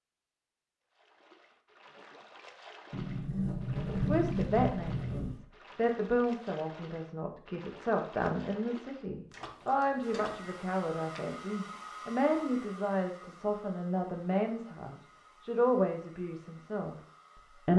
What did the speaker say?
Worse than that, maintenance, that the bill so often does not get itself done in the city. I'm too much of a coward, I fancy. A man who desires to soften another man's heart should always abuse himself.